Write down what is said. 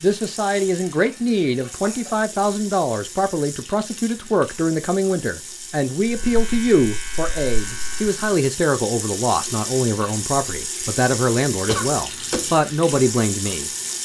This society is in great need of $25,000 properly to prosecute its work during the coming winter, and we appeal to you for aid. She was highly hysterical over the loss not only of her own property, but that of her landlord as well. But nobody blamed me.